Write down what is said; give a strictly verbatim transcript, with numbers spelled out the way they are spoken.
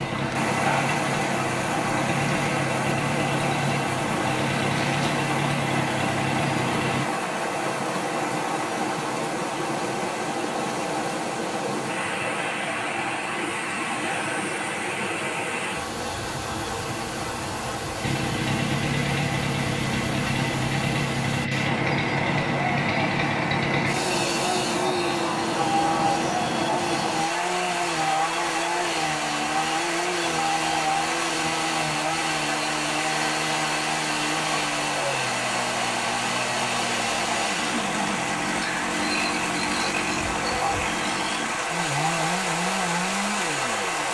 (no speech)